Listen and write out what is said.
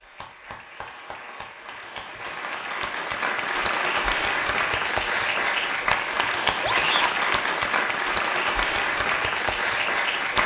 (no speech)